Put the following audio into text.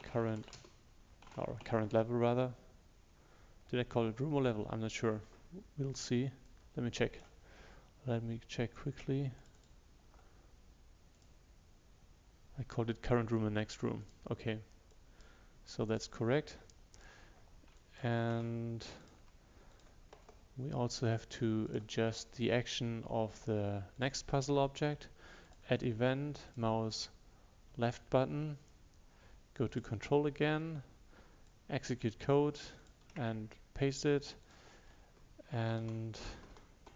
current level rather. Did I call it room or level? I'm not sure. We'll see. Let me check. Let me check quickly. I called it current room and next room. Okay. So that's correct. And we also have to adjust the action of the next puzzle object. Add event, mouse left button, go to control again, execute code and paste it, and